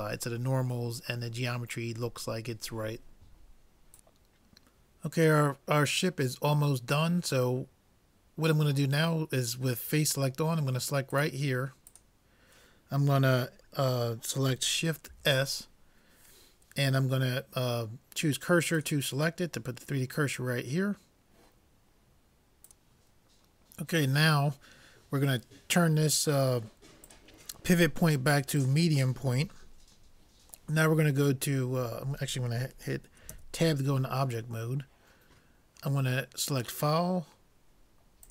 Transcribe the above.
to the normals, and the geometry looks like it's right. Okay, our ship is almost done, so what I'm going to do now is with face select on, I'm going to select right here. I'm going to select Shift S, and I'm going to choose cursor to select it, to put the 3D cursor right here. Okay, now we're going to turn this pivot point back to medium point. Now we're going to go to, I'm actually going to hit Tab to go into object mode. I'm going to select File,